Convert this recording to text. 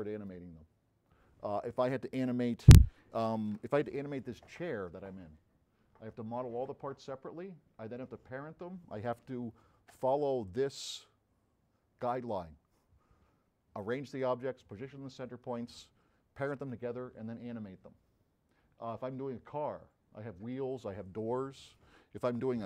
animating them. If I had to animate this chair that I'm in, I have to model all the parts separately. I then have to parent them. I have to follow this guideline. Arrange the objects, position the center points, parent them together, and then animate them. If I'm doing a car, I have wheels, I have doors. If I'm doing